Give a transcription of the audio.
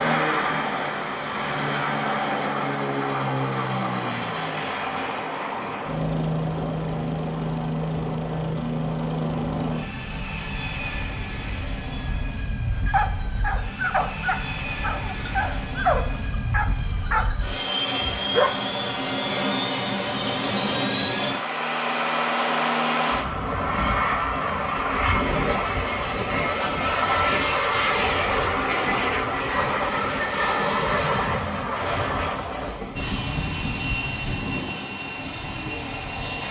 (no speech)